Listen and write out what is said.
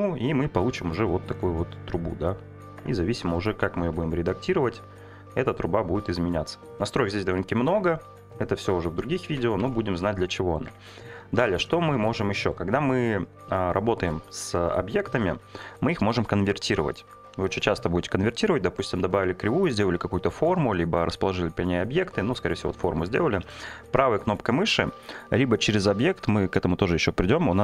и мы получим уже вот такую вот трубу, да. И зависимо уже, как мы ее будем редактировать, эта труба будет изменяться. Настроек здесь довольно-таки много, это все уже в других видео, но будем знать, для чего она. Далее, что мы можем еще? Когда мы работаем с объектами, мы их можем конвертировать. Вы очень часто будете конвертировать, допустим, добавили кривую, сделали какую-то форму, либо расположили по ней объекты, ну, скорее всего, вот форму сделали. Правой кнопкой мыши, либо через объект, мы к этому тоже еще придем,